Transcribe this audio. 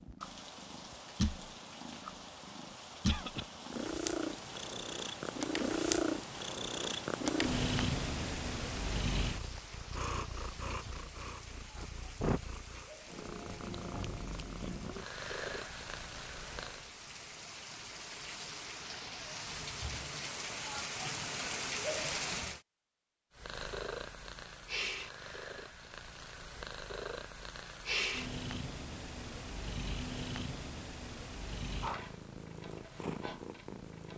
(no speech)